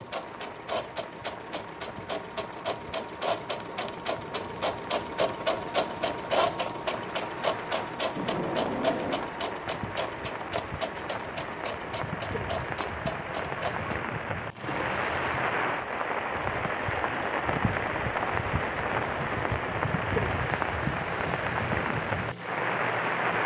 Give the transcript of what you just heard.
(no speech)